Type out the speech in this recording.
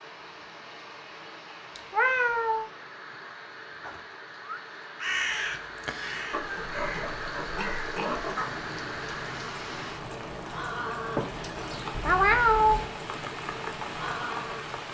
(no speech)